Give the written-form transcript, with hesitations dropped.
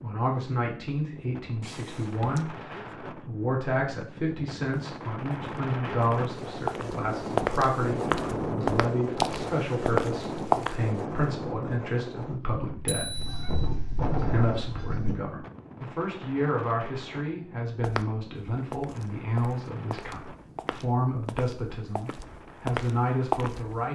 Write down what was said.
On August 19th, 1861, a war tax at 50 cents on each $100 of certain classes of property was levied for the special purpose of paying the principal and interest of the public debt and of supporting the government. The first year of our history has been the most eventful in the annals of this country. The form of despotism has denied us both the right